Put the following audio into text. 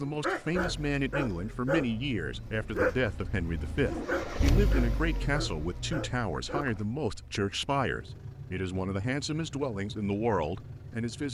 the most famous man in England for many years after the death of Henry V. He lived in a great castle with 2 towers higher than most church spires. It is one of the handsomest dwellings in the world, and is visited